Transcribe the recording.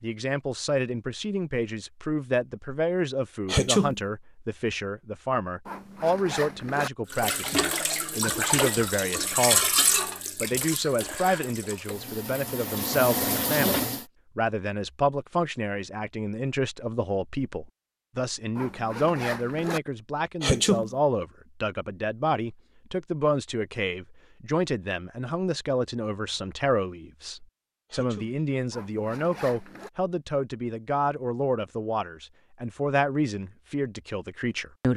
The examples cited in preceding pages prove that the purveyors of food, the hunter, the fisher, the farmer, all resort to magical practices in the pursuit of their various callings, but they do so as private individuals for the benefit of themselves and their families, rather than as public functionaries acting in the interest of the whole people. Thus, in New Caledonia, the rainmakers blackened themselves all over, dug up a dead body, took the bones to a cave, jointed them, and hung the skeleton over some taro leaves. Some of the Indians of the Orinoco held the toad to be the god or lord of the waters, and for that reason feared to kill the creature.